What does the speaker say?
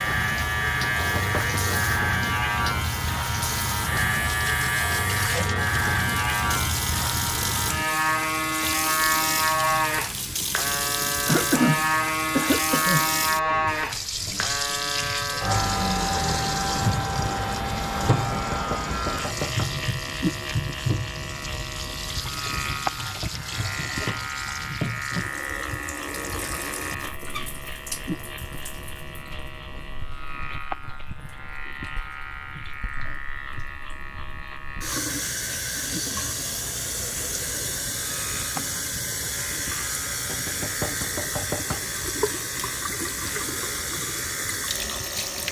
(no speech)